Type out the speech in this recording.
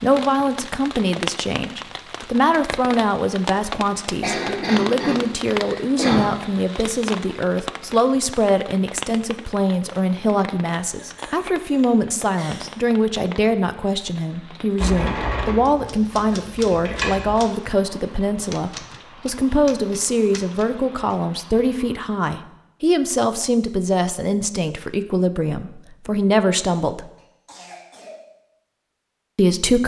No violence accompanied this change. The matter thrown out was in vast quantities, and the liquid material oozing out from the abysses of the earth slowly spread in extensive plains or in hillocky masses. After a few moments' silence, during which I dared not question him, he resumed. The wall that confined the fjord, like all of the coast of the peninsula, was composed of a series of vertical columns 30 feet high. He himself seemed to possess an instinct for equilibrium, for he never stumbled. He is too